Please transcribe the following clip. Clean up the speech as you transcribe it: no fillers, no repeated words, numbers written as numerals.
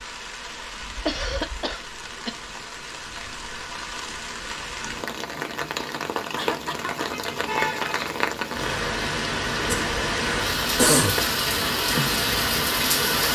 (no speech)